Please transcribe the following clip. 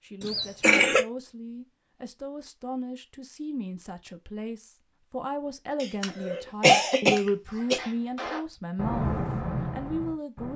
She looked at me closely, as though astonished to see me in such a place, for I was elegantly attired. "You will reprove me and close my mouth, and we will agree